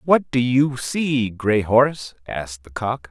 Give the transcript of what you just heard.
"What do you see, Grey Horse?" asked the cock.